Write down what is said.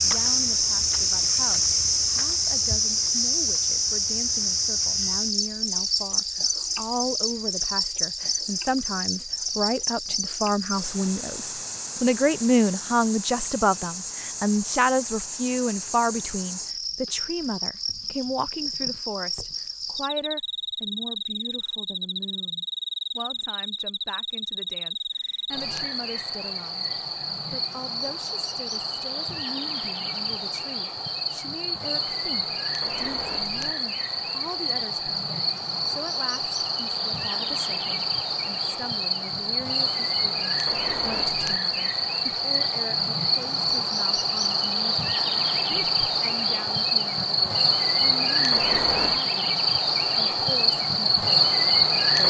Down in the pasture by the house, half a dozen snow witches were dancing in a circle, now near, now far, all over the pasture, and sometimes right up to the farmhouse windows. When a great moon hung just above them, and shadows were few and far between, the Tree Mother came walking through the forest, quieter and more beautiful than the moon. Wild Thyme jumped back into the dance, and the Tree Mother stood alone. But although she stood as still as a moonbeam under the tree, she made Eric think, dancing more than all the others could have done. So at last, he slipped out of the circle, and stumbling with weariness and sleepiness, went to Tree Mother. Before Eric had closed his mouth on his knees, and down came another voice, and leaned his head, and forced him to play.